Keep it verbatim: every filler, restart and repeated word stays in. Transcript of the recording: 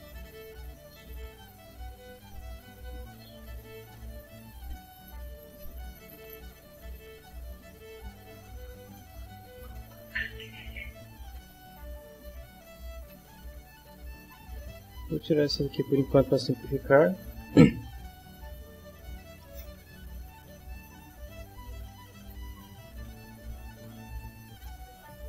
Vou tirar essa aqui por enquanto para simplificar.